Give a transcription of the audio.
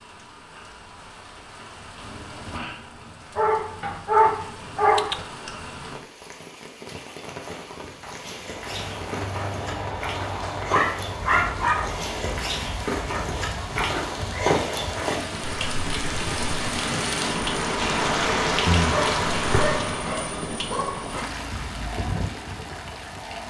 (no speech)